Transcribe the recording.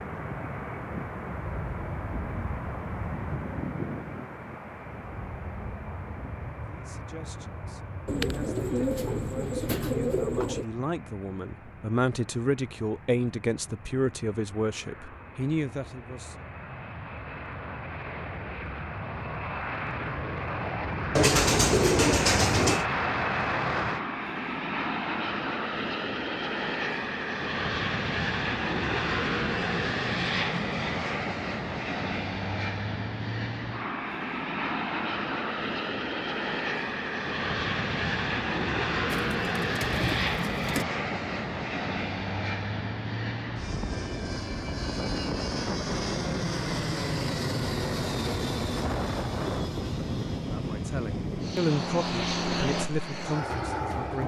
Suggestions, as they led to those who knew how much he liked the woman, amounted to ridicule aimed against the purity of his worship. He knew that it was... telling, and its little comforts that will bring